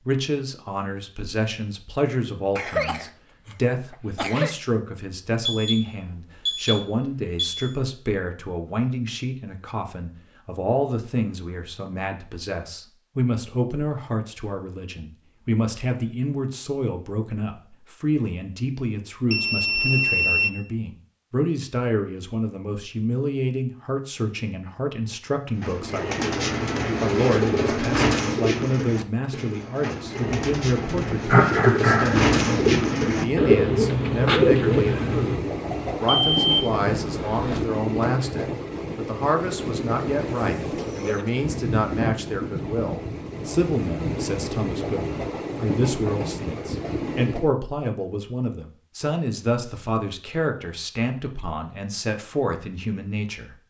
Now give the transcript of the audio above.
Riches, honors, possessions, pleasures of all kinds, death, with one stroke of his desolating hand, shall one day strip us bare to a winding sheet and a coffin of all the things we are so mad to possess. We must open our hearts to our religion. We must have the inward soil broken up. Freely and deeply its roots must penetrate our inner being. Brodie's diary is one of the most humiliating, heart-searching, and heart-instructing books I've ever read. Our Lord, in this passage, is like one of those masterly artists who begin their portrait pages with a study. The Indians, whenever they gleaned food, brought them supplies as long as their own lasted. But the harvest was not yet ripe, and their means did not match their goodwill. Civil men, says Thomas Goodwin, are this world's saints, and poor Pliable was one of them. Son is thus the father's character stamped upon and set forth in human nature.